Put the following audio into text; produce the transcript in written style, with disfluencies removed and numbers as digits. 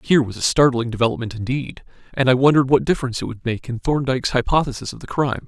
Here was a startling development indeed, and I wondered what difference it would make in Thorndyke's hypothesis of the crime.